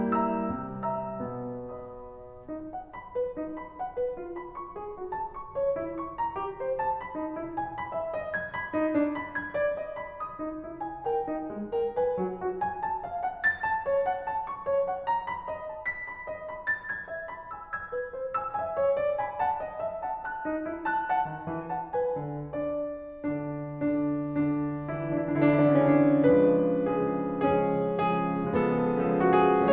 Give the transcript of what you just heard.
(no speech)